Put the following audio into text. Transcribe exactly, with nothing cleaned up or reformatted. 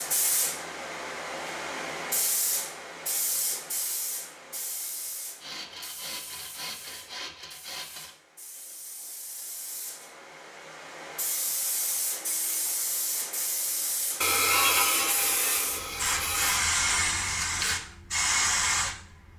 (no speech)